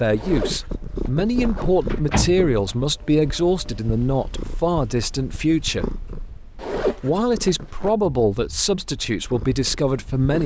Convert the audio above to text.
their use, many important materials must be exhausted in the not far distant future. While it is probable that substitutes will be discovered for many